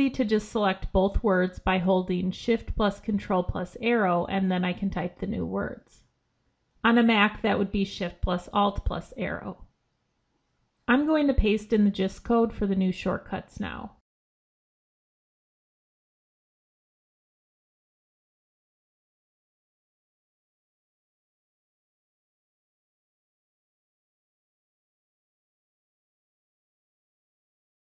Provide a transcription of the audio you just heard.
to just select both words by holding Shift plus Control plus arrow, and then I can type the new words. On a Mac, that would be Shift plus Alt plus arrow. I'm going to paste in the gist code for the new shortcuts now.